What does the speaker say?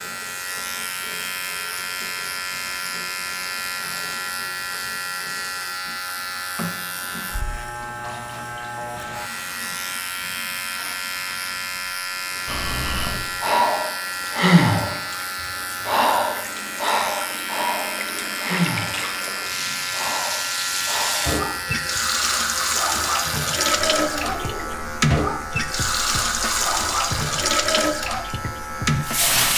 (no speech)